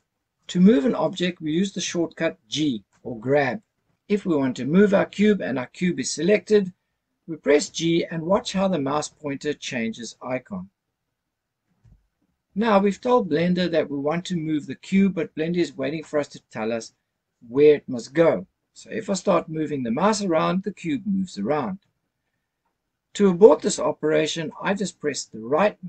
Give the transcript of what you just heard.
To move an object, we use the shortcut G, or grab. If we want to move our cube and our cube is selected, we press G and watch how the mouse pointer changes icon. Now we've told Blender that we want to move the cube, but Blender is waiting for us to tell us where it must go. So if I start moving the mouse around, the cube moves around. To abort this operation, I just press the right